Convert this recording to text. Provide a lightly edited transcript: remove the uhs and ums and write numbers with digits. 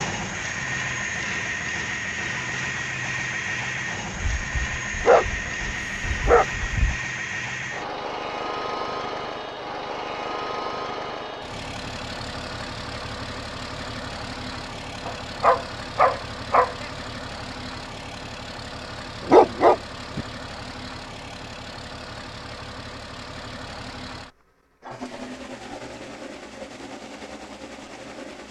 (no speech)